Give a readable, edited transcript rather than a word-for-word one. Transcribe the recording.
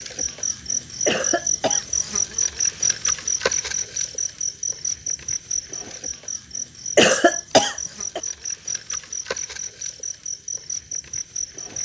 (no speech)